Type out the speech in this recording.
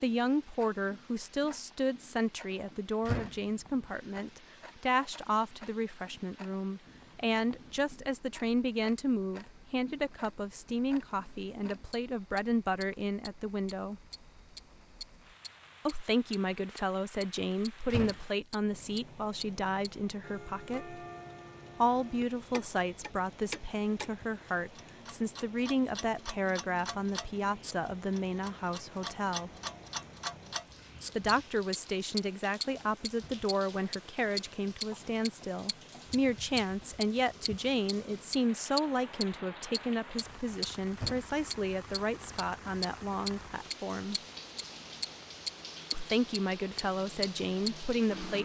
The young porter, who still stood sentry at the door of Jane's compartment, dashed off to the refreshment room, and, just as the train began to move, handed a cup of steaming coffee and a plate of bread and butter in at the window. "Oh, thank you, my good fellow," said Jane, putting the plate on the seat while she dived into her pocket. All beautiful sights brought this pang to her heart since the reading of that paragraph on the piazza of the Mena House Hotel. The doctor was stationed exactly opposite the door when her carriage came to a standstill. Mere chance, and yet to Jane it seemed so like him to have taken up his position precisely at the right spot on that long platform. "Thank you, my good fellow," said Jane, putting the plate